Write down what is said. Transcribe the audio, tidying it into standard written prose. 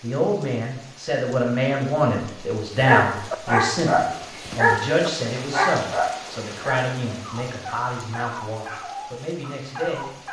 The old man said that what a man wanted, it was down, was simple. And the judge said it was so. So the crowd of men make a potty's mouth water. But maybe next day,